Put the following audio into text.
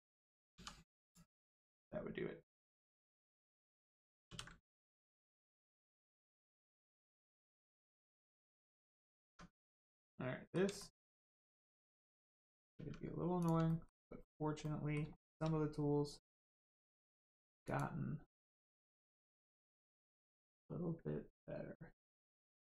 That would do it. All right, this could be a little annoying, but fortunately, some of the tools gotten a little bit better.